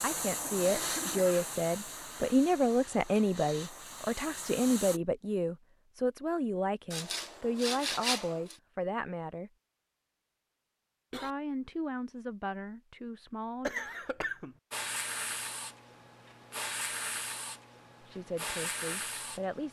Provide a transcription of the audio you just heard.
I can't see it, Julia said, but he never looks at anybody, or talks to anybody but you, so it's well you like him, though you like all boys, for that matter. Fry in 2 ounces of butter, 2 small... she said tersely, but at least